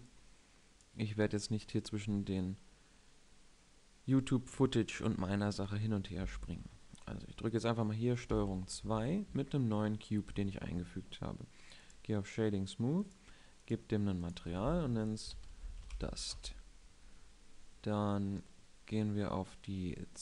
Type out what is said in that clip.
Ich werde jetzt nicht hier zwischen den YouTube-Footage und meiner Sache hin und her springen. Also ich drücke jetzt einfach mal hier STRG 2 mit einem neuen Cube, den ich eingefügt habe. Gehe auf Shading Smooth, gebe dem ein Material und nenne es Dust. Dann gehen wir auf die